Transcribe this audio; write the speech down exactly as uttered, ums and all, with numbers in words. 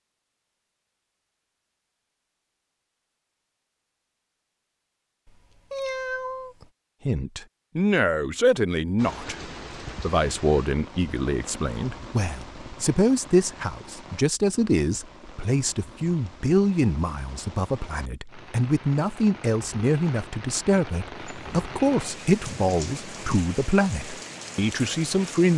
Hint. No, certainly not, the Vice Warden eagerly explained. Well, suppose this house, just as it is, placed a few billion miles above a planet, and with nothing else near enough to disturb it, of course it falls to the planet. Need to see some friends.